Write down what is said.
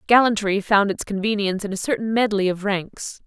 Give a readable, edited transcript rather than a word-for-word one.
Gallantry found its convenience in a certain medley of ranks.